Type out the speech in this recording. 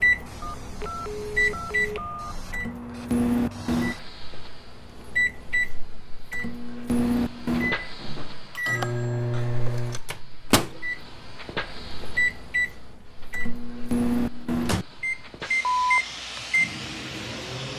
(no speech)